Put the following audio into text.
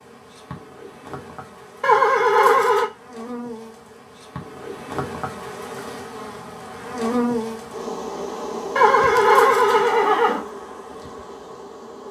(no speech)